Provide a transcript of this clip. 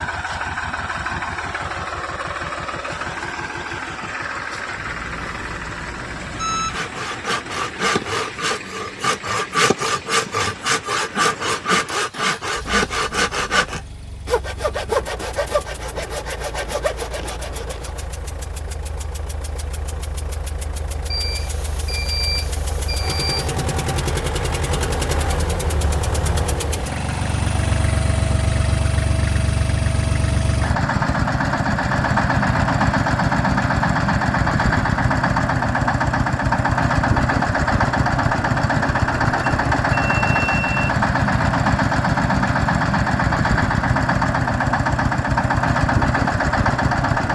(no speech)